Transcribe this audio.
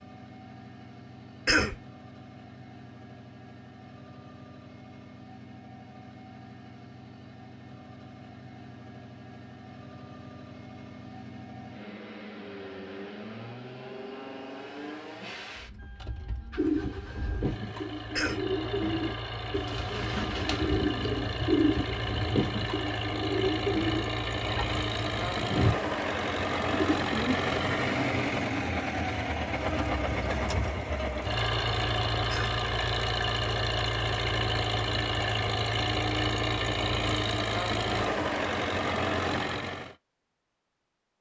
(no speech)